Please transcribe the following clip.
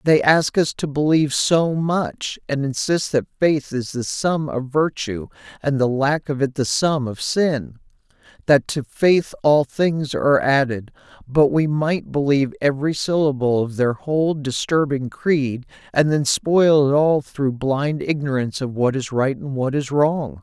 They ask us to believe so much and insist that faith is the sum of virtue and the lack of it the sum of sin. That to faith all things are added, but we might believe every syllable of their whole disturbing creed and then spoil it all through blind ignorance of what is right and what is wrong.